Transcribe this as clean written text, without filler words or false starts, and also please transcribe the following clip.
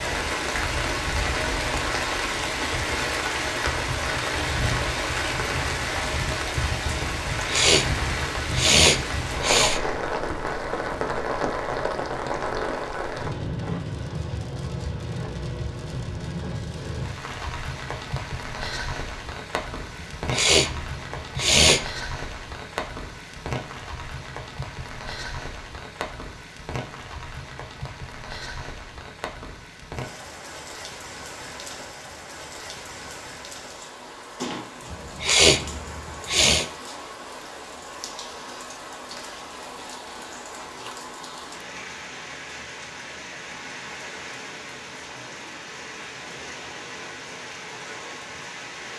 (no speech)